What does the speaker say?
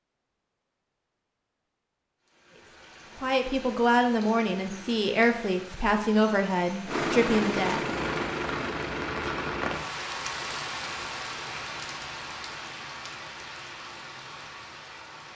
Quiet people go out in the morning and see air fleets passing overhead, dripping death.